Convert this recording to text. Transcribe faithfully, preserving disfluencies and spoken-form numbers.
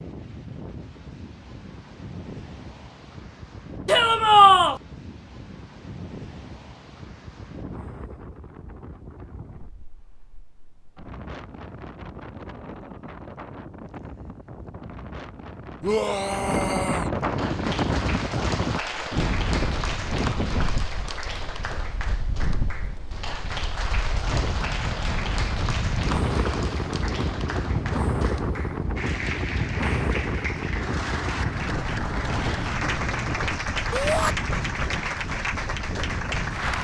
Kill them all!